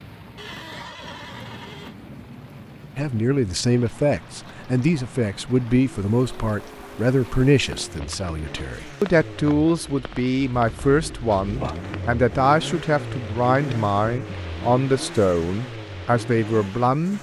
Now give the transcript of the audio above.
have nearly the same effects, and these effects would be, for the most part, rather pernicious than salutary. That tools would be my first one, and that I should have to grind mine on the stone, as they were blunt